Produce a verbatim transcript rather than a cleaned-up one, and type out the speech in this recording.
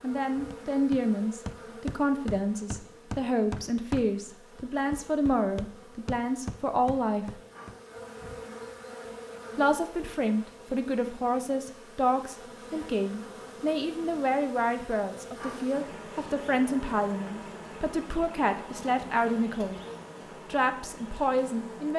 And then the endearments, the confidences, the hopes and fears, the plans for tomorrow, the plans for all life. Laws have been framed for the good of horses, dogs and game. Nay, even the very wild birds of the field have their friends in Parliament. But the poor cat is left out in the cold. Traps and poison,